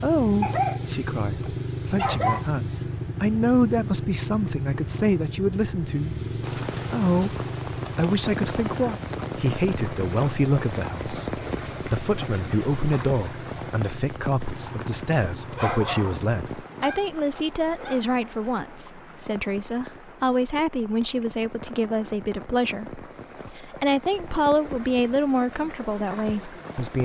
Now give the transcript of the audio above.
"Oh," she cried, clenching her hands, "I know there must be something I could say that you would listen to. Oh, I wish I could think what." He hated the wealthy look of the house, the footman who opened the door, and the thick carpets of the stairs up which he was led. "I think Lisita is right for once," said Teresa, always happy when she was able to give us a bit of pleasure. "And I think Paula will be a little more comfortable that way." Miss